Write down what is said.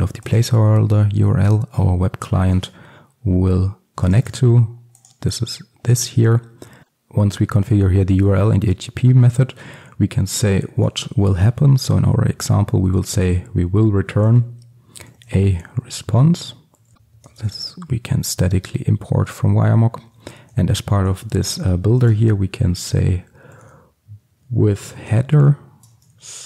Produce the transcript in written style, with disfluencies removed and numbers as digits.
of the placeholder URL our web client will connect to. This is this here. Once we configure here the URL and the HTTP method, we can say what will happen. So in our example, we will say we will return a response. This we can statically import from Wiremock. And as part of this builder here, we can say with header